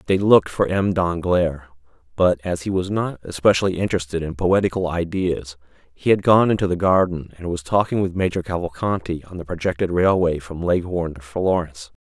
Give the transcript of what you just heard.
They looked for M. Danglars, but as he was not especially interested in poetical ideas, he had gone into the garden and was talking with Major Cavalcanti on the projected railway from Leghorn to Florence.